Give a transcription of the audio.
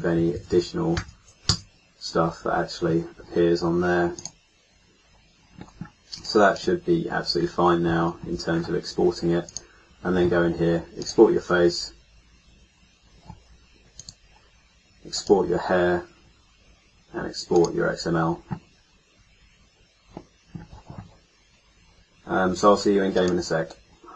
of any additional stuff that actually appears on there. So that should be absolutely fine now in terms of exporting it. And then go in here, export your face, export your hair, and export your XML. So I'll see you in game in a sec.